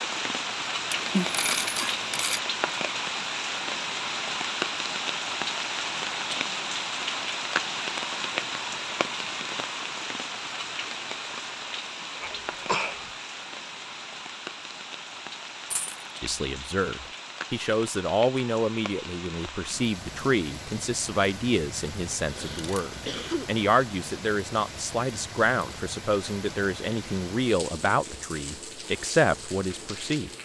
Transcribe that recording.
Observed. He shows that all we know immediately when we perceive the tree consists of ideas in his sense of the word, and he argues that there is not the slightest ground for supposing that there is anything real about the tree except what is perceived.